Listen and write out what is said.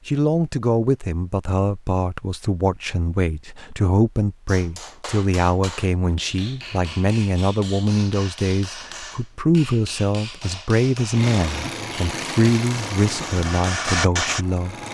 She longed to go with him, but her part was to watch and wait, to hope and pray, till the hour came when she, like many another woman in those days, could prove herself as brave as a man and freely risk her life for those she loved.